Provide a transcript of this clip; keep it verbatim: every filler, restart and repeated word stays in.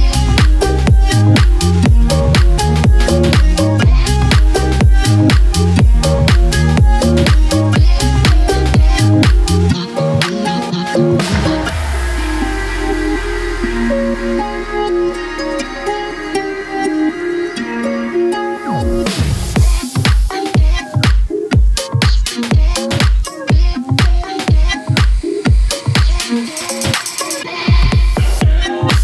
(no speech)